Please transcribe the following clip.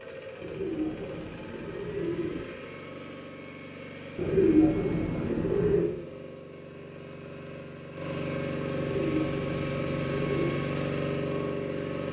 (no speech)